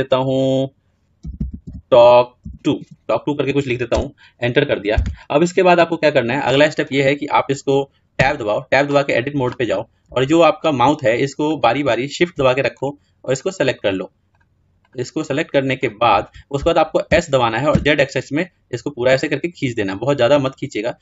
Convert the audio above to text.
देता हूँ talk to करके कुछ लिख देता हूँ, एंटर कर दिया। अब इसके बाद आपको क्या करना है, अगला स्टेप ये है कि आप इसको टैब दबाओ, टैब दबा के एडिट मोड पे जाओ और जो आपका माउथ है इसको बारी बारी शिफ्ट दबा के रखो और इसको सेलेक्ट कर लो। इसको सेलेक्ट करने के बाद उसके बाद आपको S दबाना है और Z एक्सेस में इसको पूरा ऐसे करके खींच देना, बहुत ज़्यादा मत खींचेगा